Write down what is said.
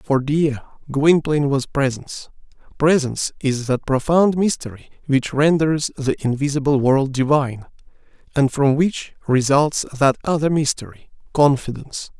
For Deer, Gwynplaine was presence. Presence is that profound mystery which renders the invisible world divine, and from which results that other mystery, confidence.